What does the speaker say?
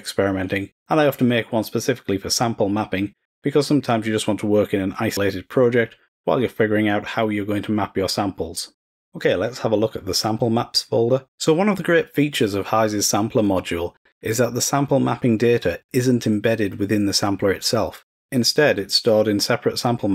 experimenting, and I often make one specifically for sample mapping, because sometimes you just want to work in an isolated project while you're figuring out how you're going to map your samples. Okay, let's have a look at the sample maps folder. So one of the great features of Hyze's sampler module is that the sample mapping data isn't embedded within the sampler itself. Instead, it's stored in separate sample